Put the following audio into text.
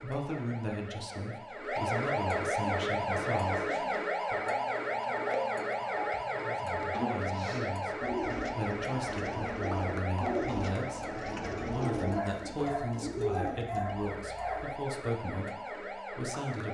Above the room they had just left was a level of the same shape and size. Doors and pillars, with a joystick that relied on legs. One of them, that tall from the sky Edmund Wilkes, before spoken of, was sounded